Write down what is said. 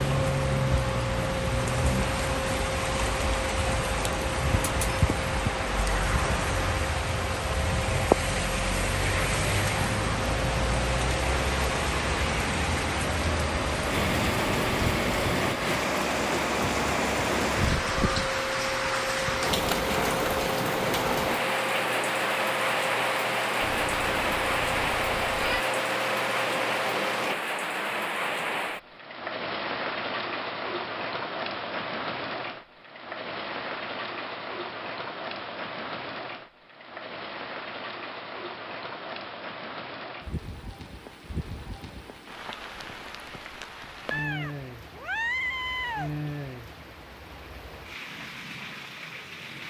(no speech)